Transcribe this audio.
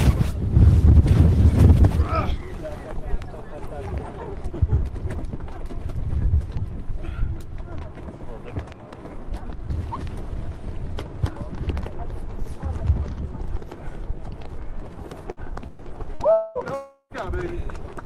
(no speech)